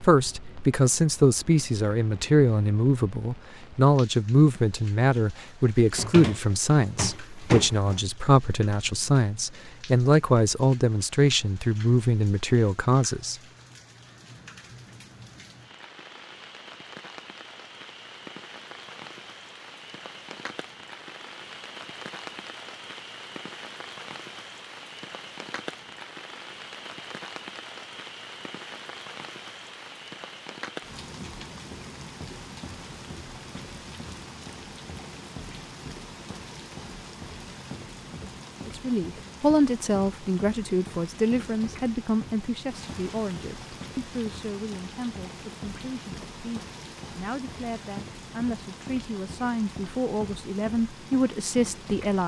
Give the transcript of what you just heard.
First, because since those species are immaterial and immovable, knowledge of movement and matter would be excluded from science, which knowledge is proper to natural science, and likewise all demonstration through moving and material causes. Relief. Holland itself, in gratitude for its deliverance, had become enthusiastically Orangist, through Sir William Temple its inclusion of treaty, now declared that, unless a treaty was signed before August 11, he would assist the Allies.